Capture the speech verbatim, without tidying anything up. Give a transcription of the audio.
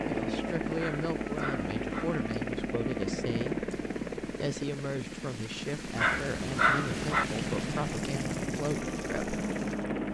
Strictly a milk run, Major Quartermain was quoted as saying as he emerged from his shift after answering the principal for propaganda float trip.